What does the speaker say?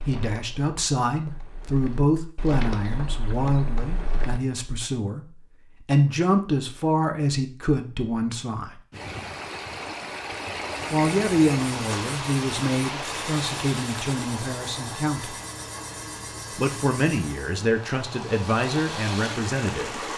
He dashed outside through both Glenirons wildly at his pursuer and jumped as far as he could to one side. While yet a young lawyer, he was made prosecuting attorney of Harrison County. But for many years, their trusted advisor and representative.